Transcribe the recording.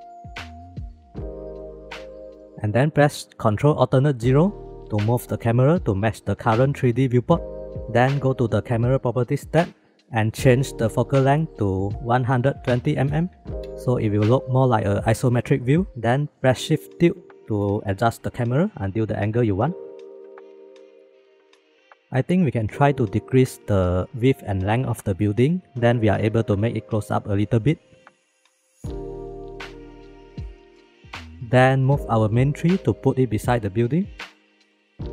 And then press Ctrl Alternate 0 to move the camera to match the current 3D viewport. Then go to the camera properties tab and change the focal length to 120 mm. So it will look more like an isometric view. Then press Shift Tilt to adjust the camera until the angle you want. I think we can try to decrease the width and length of the building. Then we are able to make it close up a little bit. Then move our main tree to put it beside the building.